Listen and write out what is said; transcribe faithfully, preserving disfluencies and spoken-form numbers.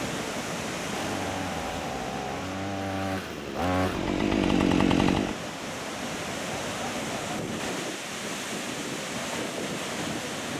(no speech)